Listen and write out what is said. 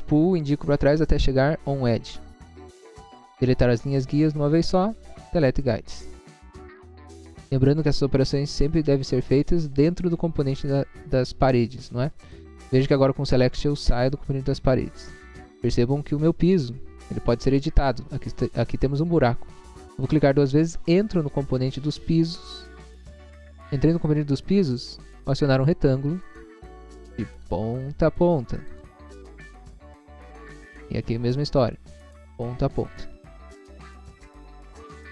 Pull, indico para trás até chegar on edge. Deletar as linhas guias de uma vez só. Delete guides. Lembrando que essas operações sempre devem ser feitas dentro do componente das paredes, não é? Veja que agora com o select eu saio do componente das paredes. Percebam que o meu piso ele pode ser editado. Aqui temos um buraco. Vou clicar 2 vezes, entro no componente dos pisos. Entrei no componente dos pisos, vou acionar um retângulo de ponta a ponta. E aqui a mesma história, ponta a ponta.